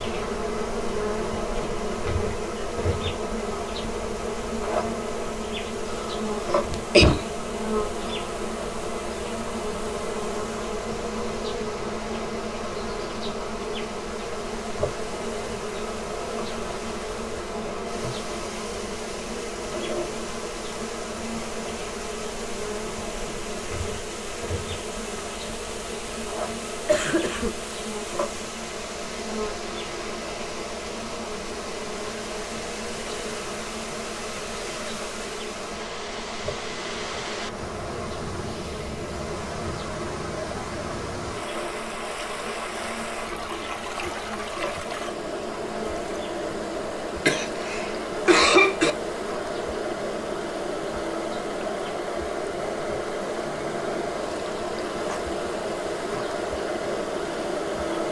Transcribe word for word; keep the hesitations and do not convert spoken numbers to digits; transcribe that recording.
(no speech)